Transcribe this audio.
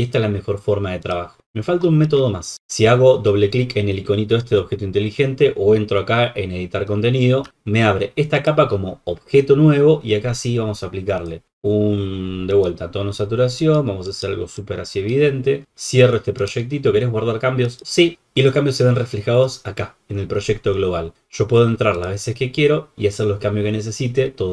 Esta es la mejor forma de trabajo. Me falta un método más. Si hago doble clic en el iconito este de objeto inteligente o entro acá en editar contenido, me abre esta capa como objeto nuevo y acá sí vamos a aplicarle de vuelta tono saturación. Vamos a hacer algo súper así evidente. Cierro este proyectito. ¿Querés guardar cambios? Sí. Y los cambios se ven reflejados acá en el proyecto global. Yo puedo entrar las veces que quiero y hacer los cambios que necesite. Todo